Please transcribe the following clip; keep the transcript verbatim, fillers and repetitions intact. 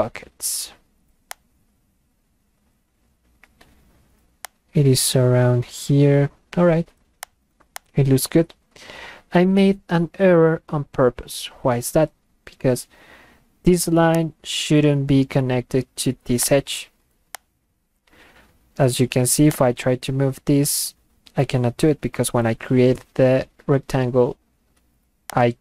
buckets. It is around here. All right, it looks good. I made an error on purpose. Why is that? Because this line shouldn't be connected to this edge. As you can see, if I try to move this, I cannot do it because when I create the rectangle, I